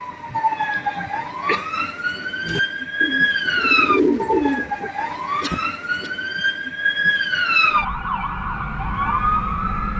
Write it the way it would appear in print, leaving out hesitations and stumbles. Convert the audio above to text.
(no speech)